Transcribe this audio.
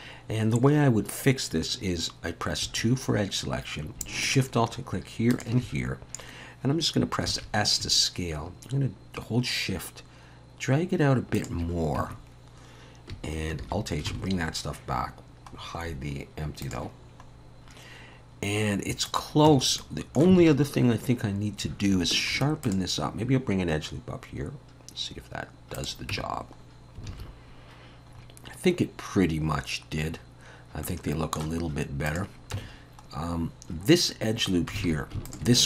And the way I would fix this is I press 2 for edge selection, Shift Alt to click here and here, and I'm just going to press S to scale. I'm going to hold Shift, drag it out a bit more, and Alt H and bring that stuff back. Hide the empty though. And it's close. The only other thing I think I need to do is sharpen this up. Maybe I'll bring an edge loop up here. See if that does the job. I think it pretty much did. I think they look a little bit better. This edge loop here, this